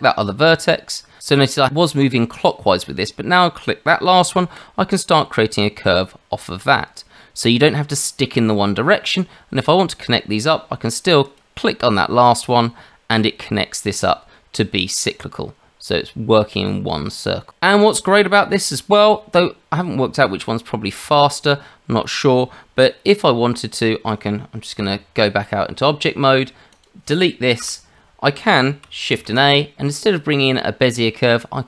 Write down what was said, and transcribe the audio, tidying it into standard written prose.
that other vertex. So notice I was moving clockwise with this, but now I click that last one, I can start creating a curve off of that. So you don't have to stick in the one direction, and if I want to connect these up, I can still click on that last one and it connects this up to be cyclical. So it's working in one circle. And what's great about this as well, though I haven't worked out which one's probably faster, I'm not sure, but if I wanted to, I'm just going to go back out into object mode, delete this, I can Shift and A, and instead of bringing in a Bezier curve, I